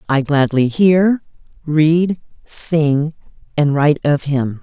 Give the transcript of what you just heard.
I gladly hear, read, sing, and write of him.